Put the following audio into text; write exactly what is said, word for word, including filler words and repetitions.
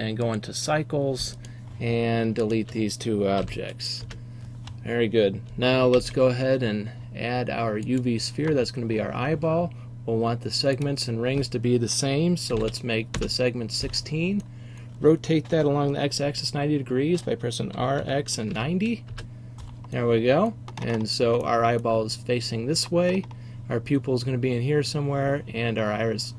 and go into cycles and delete these two objects. Very good. Now let's go ahead and add our U V sphere. That's going to be our eyeball. We'll want the segments and rings to be the same, so let's make the segment sixteen. Rotate that along the x-axis ninety degrees by pressing R, X, and ninety. There we go. And so our eyeball is facing this way. Our pupil is going to be in here somewhere, and our iris